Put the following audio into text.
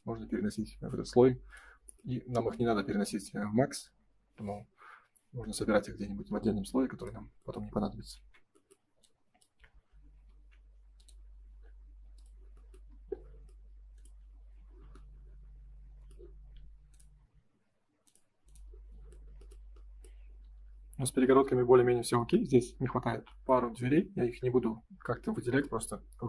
можно переносить в этот слой. И нам их не надо переносить в Max, но можно собирать их где-нибудь в отдельном слое, который нам потом не понадобится. Но с перегородками более-менее все окей. Здесь не хватает пару дверей. Я их не буду как-то выделять, просто